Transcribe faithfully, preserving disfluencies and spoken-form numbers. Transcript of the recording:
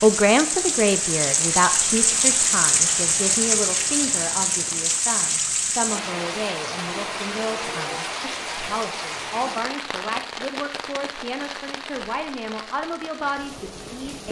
Oh, Graham for the graybeard, without teeth or tongue, says, give me a little finger, I'll give you a thumb. Thumb will go away, and little finger will come. Polishes, all varnished for wax, woodwork, floors, piano furniture, white enamel, automobile bodies with speed.